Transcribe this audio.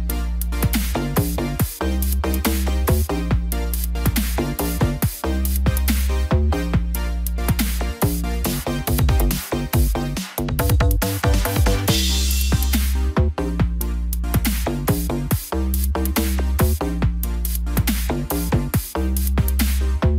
(no speech)